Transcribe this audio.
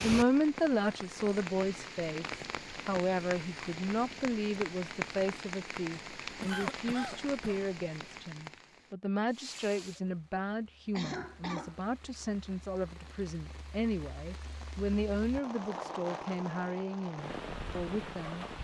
The moment the lodger saw the boy's face, however, he could not believe it was the face of a thief, and refused to appear against him. But the magistrate was in a bad humour, and was about to sentence Oliver to prison anyway, when the owner of the bookstall came hurrying in, for with them